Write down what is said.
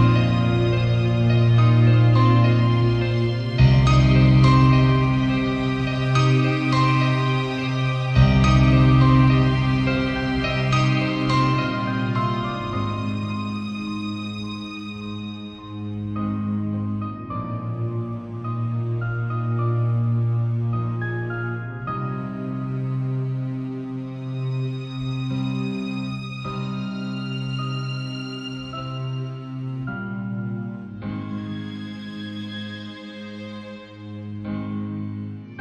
(no speech)